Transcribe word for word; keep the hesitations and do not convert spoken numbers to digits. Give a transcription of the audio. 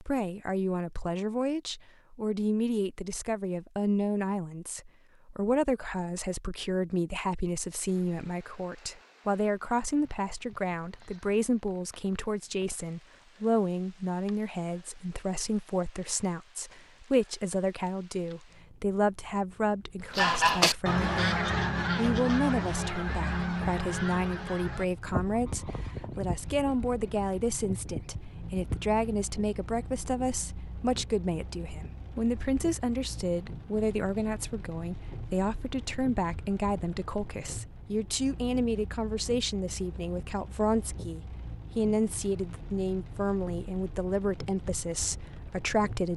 Pray, are you on a pleasure voyage, or do you meditate the discovery of unknown islands? Or what other cause has procured me the happiness of seeing you at my court? While they are crossing the pasture ground, the brazen bulls came towards Jason, lowing, nodding their heads, and thrusting forth their snouts, which, as other cattle do, they love to have rubbed and caressed by a friendly hand. "We will none of us turn back," cried his nine and forty brave comrades. "Let us get on board the galley this instant, and if the dragon is to make a breakfast of us, much good may it do him." When the princes understood whither the Argonauts were going, they offered to turn back and guide them to Colchis. "Your too animated conversation this evening with Count Vronsky," he enunciated the name firmly and with deliberate emphasis, attracted a